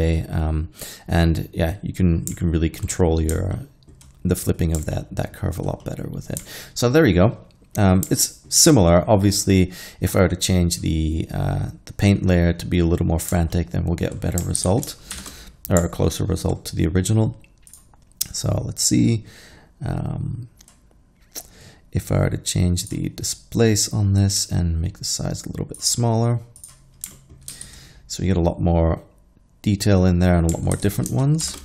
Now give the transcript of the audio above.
and yeah, you can really control the flipping of that curve a lot better with it. So there you go. It's similar. Obviously, if I were to change the paint layer to be a little more frantic, then we'll get a better result, or a closer result to the original. So let's see. If I were to change the displace on this and make the size a little bit smaller, so we get a lot more detail in there and a lot more different ones.